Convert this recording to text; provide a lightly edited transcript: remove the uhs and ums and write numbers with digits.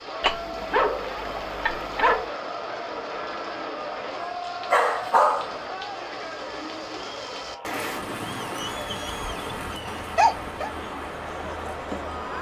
(no speech)